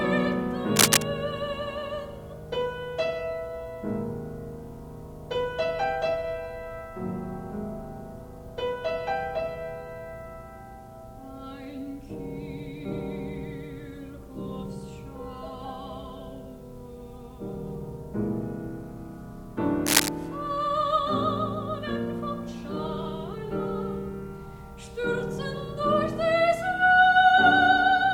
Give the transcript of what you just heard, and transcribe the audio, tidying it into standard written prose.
(no speech)